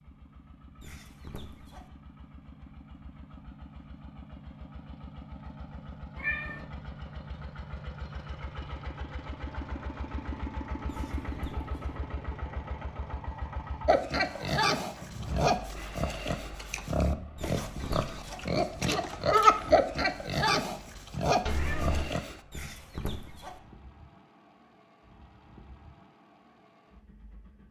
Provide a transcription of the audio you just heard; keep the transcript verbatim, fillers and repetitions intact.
(no speech)